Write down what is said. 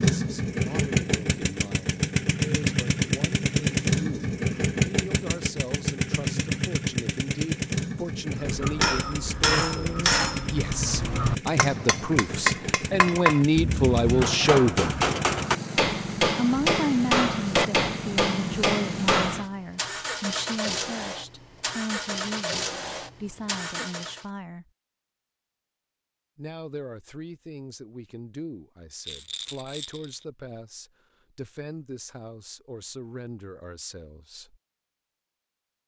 This is an already taken line. There is but one thing to do. We yield ourselves and trust to fortune, if indeed fortune has any hidden spells. Yes, I have the proofs, and when needful I will show them. Among thy mountains there appeared the joy of my desire, and she had perished, turned to leaves, beside the English fire. Now there are 3 things that we can do, I said. Fly towards the pass, defend this house, or surrender ourselves.